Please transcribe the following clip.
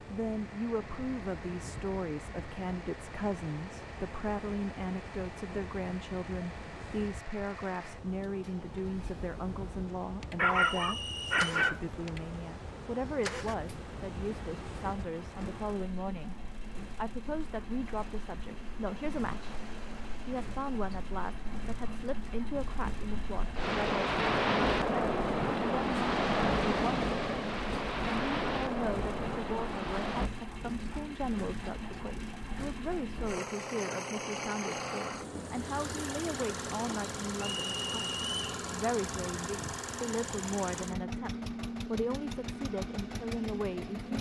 Then you approve of these stories of candidates' cousins, the prattling anecdotes of their grandchildren, these paragraphs narrating the doings of their uncles-in-law, and all that, sneered the bibliomaniac. Whatever it was, said Eustace to Saunders on the following morning, I propose that we drop the subject. No, here's a match. He had found one at last that had slipped into a crack in the floor, and we all know that Mr. Goldhaber had kept some strange animals about the place. I was very sorry to hear of Mr. Saunders' case, and how he lay awake all night in London. Very sorry indeed. They lived for more than an attempt, for they only succeeded in carrying away a few